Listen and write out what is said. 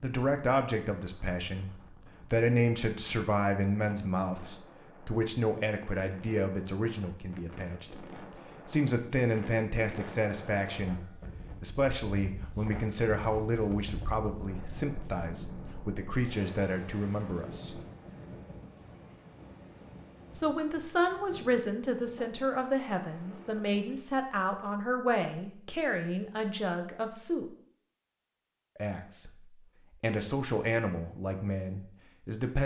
the direct object of this passion, that a name should survive in men's mouths, to which no adequate idea of its original can be attached, seems a thin and fantastic satisfaction, especially when we consider how little we should probably sympathize with the creatures that are to remember us. So when the sun was risen to the center of the heavens, the maiden set out on her way, carrying a jug of soup. Acts. And a social animal, like man, is dependent